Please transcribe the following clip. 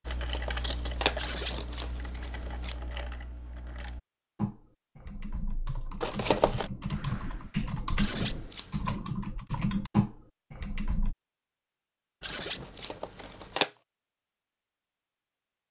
(no speech)